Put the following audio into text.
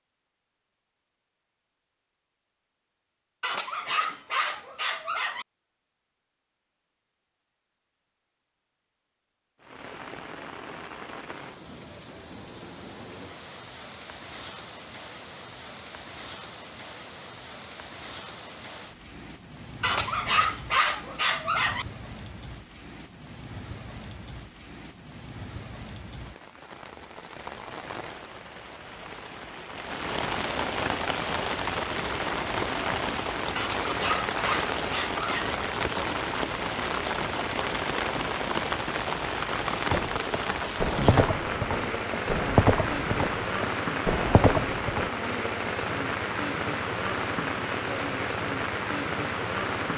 (no speech)